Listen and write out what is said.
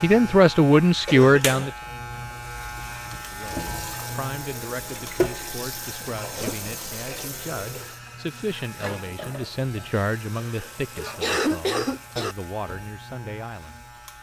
He then thrust a wooden skewer down the primed and directed the piece towards the sprout, giving it, as you judge, sufficient elevation to send the charge among the thickest of the foam out of the water near Sunday Island.